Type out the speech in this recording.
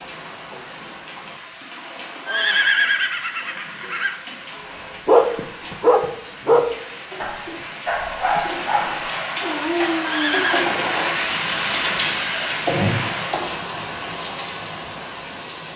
(no speech)